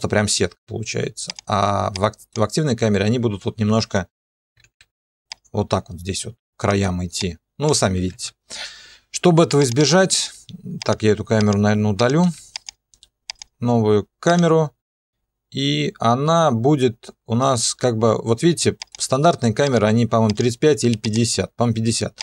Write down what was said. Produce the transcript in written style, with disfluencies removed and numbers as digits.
прям сетка получается. А в активной камере они будут вот немножко вот так вот здесь вот к краям идти. Ну, вы сами видите. Чтобы этого избежать, так, я эту камеру, наверное, удалю. Новую камеру. И она будет у нас как бы, вот видите, стандартные камеры, они, по-моему, 35 или 50. По-моему, 50.